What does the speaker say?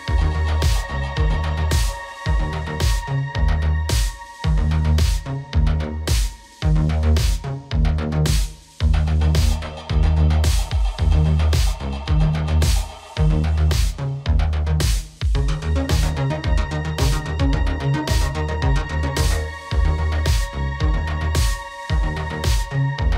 (no speech)